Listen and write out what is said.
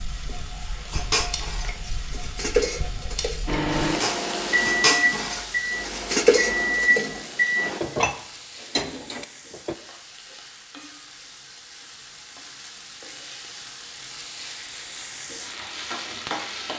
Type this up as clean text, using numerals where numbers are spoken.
(no speech)